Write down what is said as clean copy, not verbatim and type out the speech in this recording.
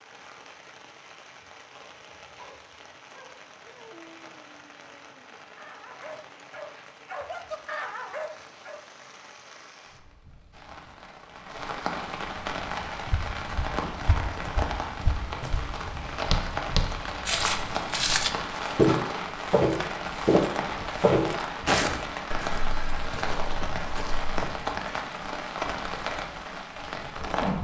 (no speech)